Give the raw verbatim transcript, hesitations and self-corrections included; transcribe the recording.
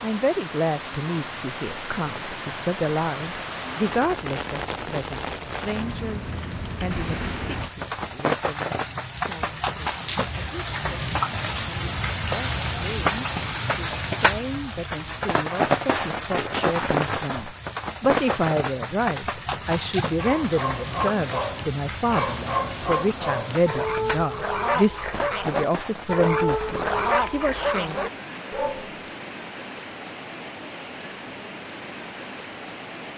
"I'm very glad to meet you here, Count," he said aloud, regardless of the presence of strangers, and in a distinctly resolute tone, as if what he was saying, but in Sylvester he stopped short and frowned. "But if I were right, I should be rendering a service to my fatherland, for which I am ready to die." This to the officer and detail. He was shown